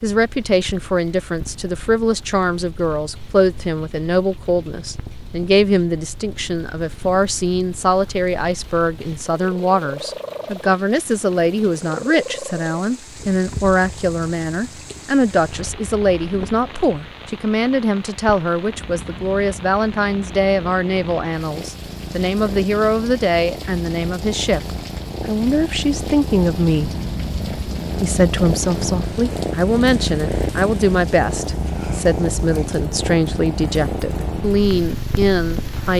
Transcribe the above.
His reputation for indifference to the frivolous charms of girls clothed him with a noble coldness, and gave him the distinction of a far-seen, solitary iceberg in southern waters. "A governess is a lady who is not rich," said Alan, in an oracular manner, "and a duchess is a lady who is not poor." She commanded him to tell her which was the glorious Valentine's Day of our naval annals, the name of the hero of the day, and the name of his ship. "I wonder if she's thinking of me," he said to himself softly. "I will mention it. I will do my best," said Miss Middleton, strangely dejected. "Lean in. I